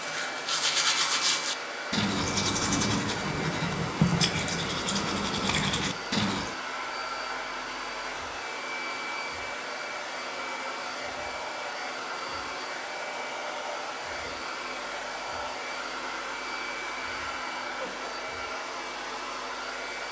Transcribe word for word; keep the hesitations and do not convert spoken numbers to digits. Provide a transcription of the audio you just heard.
(no speech)